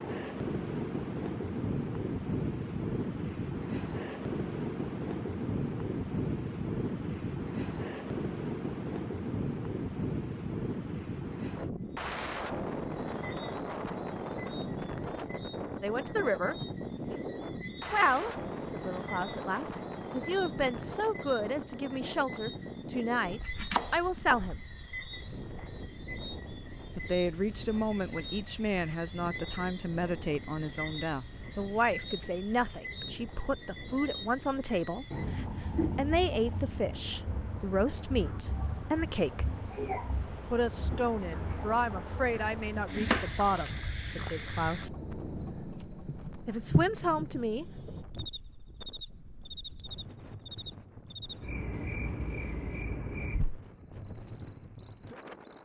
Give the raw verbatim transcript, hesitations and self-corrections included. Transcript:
They went to the river. "Well," said Little Klaus at last, "as you have been so good as to give me shelter to-night, I will sell him." But they had reached a moment when each man has not the time to meditate on his own death. The wife could say nothing, but she put the food at once on the table, and they ate the fish, the roast meat, and the cake. "Put a stone in, for I'm afraid I may not reach the bottom," said Big Klaus. "If it swims home to me,